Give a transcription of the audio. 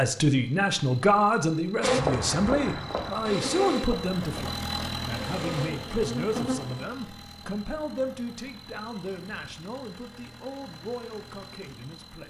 As to the National Guards and the rest of the Assembly, I soon put them to flight, and having made prisoners of some of them, compelled them to take down their national and put the old royal cockade in its place.